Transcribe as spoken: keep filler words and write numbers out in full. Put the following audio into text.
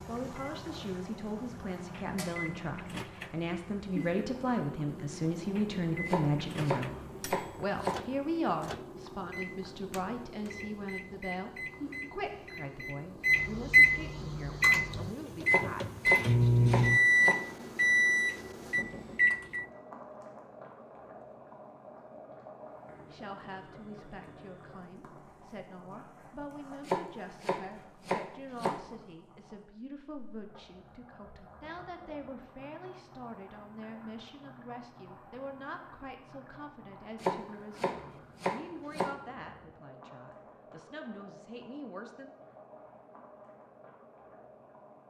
While he polished the shoes, he told his plans to Captain Bill and Truck, and asked them to be ready to fly with him as soon as he returned with the magic arrow. Well, here we are, responded Mister Wright as he rang the bell. Quick, cried the boy. We must escape from here at once, or we will be caught. Shall have to respect your claim, said Noah, but remember, Jessica, that generosity is a beautiful virtue to cultivate. Now that they were fairly started on their mission of rescue, they were not quite so confident as to the result. You needn't worry about that, replied Trot. The snub-noses hate me worse than...